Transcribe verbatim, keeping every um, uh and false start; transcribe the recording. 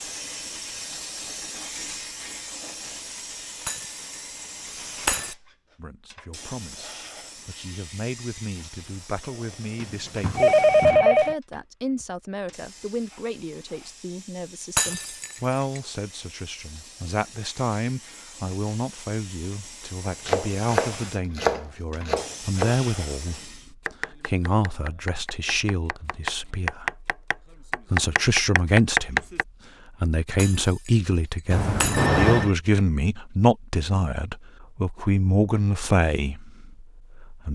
Of your promise that ye have made with me to do battle with me this day forth. I have heard that in South America the wind greatly irritates the nervous system. Well, said Sir Tristram, as at this time I will not fail you till that ye be out of the danger of your enemy. And therewithal King Arthur dressed his shield and his spear, and Sir Tristram against him, and they came so eagerly together. The yield was given me, not desired, of Queen Morgan le Fay,